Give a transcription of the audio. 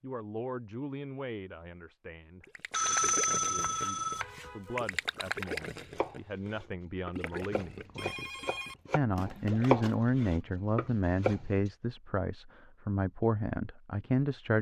You are Lord Julian Wade, I understand. For blood at the moment. He had nothing beyond a malignant acquaintance. Cannot, in reason or in nature, love the man who pays this price for my poor hand. I can discharge